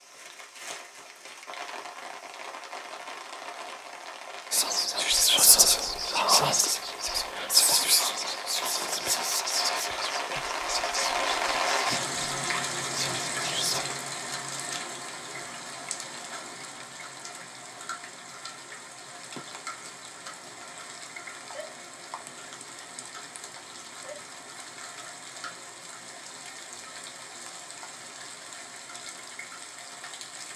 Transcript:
(no speech)